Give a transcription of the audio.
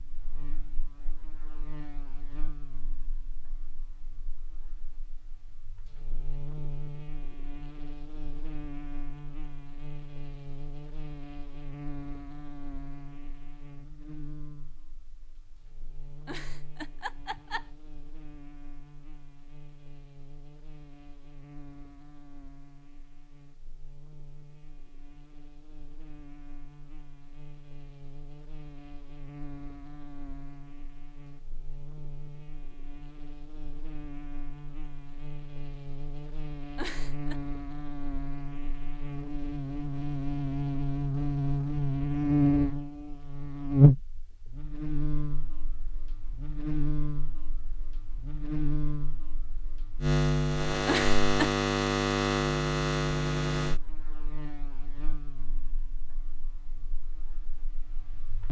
(no speech)